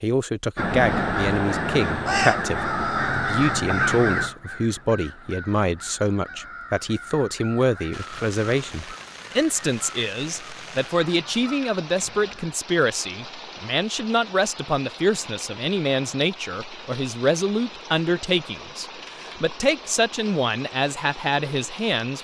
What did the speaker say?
He also took a gag of the enemy's king captive, the beauty and tallness of whose body he admired so much that he thought him worthy of preservation. Instance is, that for the achieving of a desperate conspiracy, man should not rest upon the fierceness of any man's nature or his resolute undertakings, but take such an one as hath had his hands